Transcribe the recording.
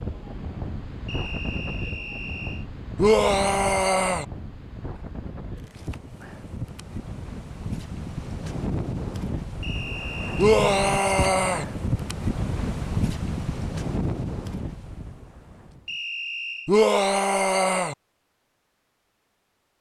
(no speech)